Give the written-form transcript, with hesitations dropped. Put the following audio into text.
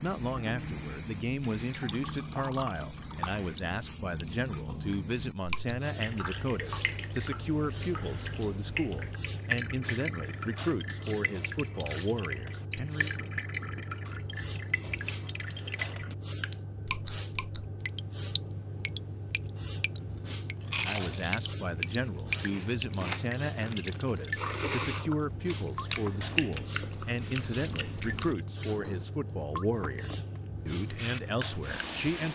Not long afterward, the game was introduced at Carlisle, and I was asked by the general to visit Montana and the Dakotas to secure pupils for the school, and incidentally, recruits for his football warriors. Henry. I was asked by the general to visit Montana and the Dakotas to secure pupils for the school, and incidentally, recruits for his football warriors. And elsewhere, she